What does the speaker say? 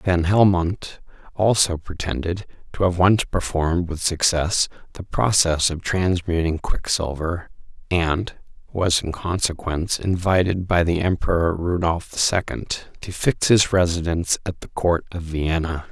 Van Helmont also pretended to have once performed with success the process of transmuting quicksilver, and was in consequence invited by the Emperor Rudolf II to fix his residence at the court of Vienna.